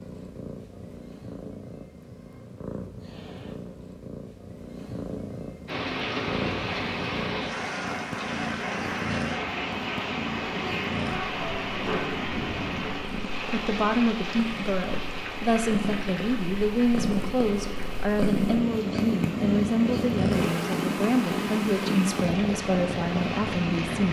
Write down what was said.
At the bottom of a deep burrow, thus in Thecla baby, the wings when closed are of an emerald green and resemble the yellow wings of the bramble, of which in spring this butterfly may often be seen.